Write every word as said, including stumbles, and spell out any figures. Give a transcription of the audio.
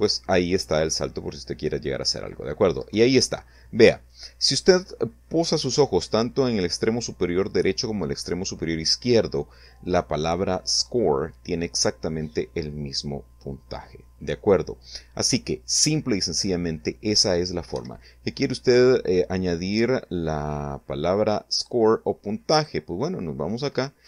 pues ahí está el salto por si usted quiere llegar a hacer algo, ¿de acuerdo? Y ahí está. Vea, si usted posa sus ojos tanto en el extremo superior derecho como el extremo superior izquierdo, la palabra score tiene exactamente el mismo puntaje, ¿de acuerdo? Así que, simple y sencillamente, esa es la forma. ¿Qué quiere usted eh, añadir la palabra score o puntaje? Pues bueno, nos vamos acá